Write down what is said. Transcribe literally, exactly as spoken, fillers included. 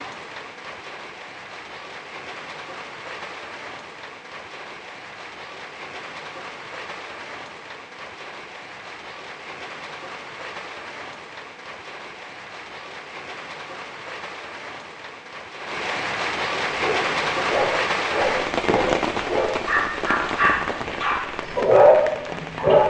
(no speech)